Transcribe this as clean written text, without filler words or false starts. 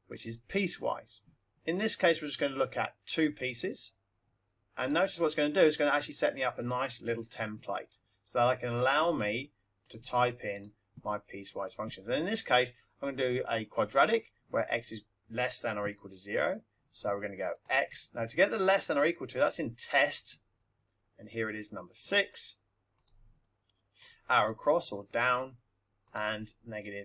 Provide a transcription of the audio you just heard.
which is piecewise. In this case, we're just going to look at 2 pieces. And notice what it's going to do is going to actually set me up a nice little template so that I can allow me to type in my piecewise functions. And in this case, I'm going to do a quadratic where x is less than or equal to 0. So we're going to go x. Now to get the less than or equal to, that's in test. And here it is, number 6. Arrow across or down, and negative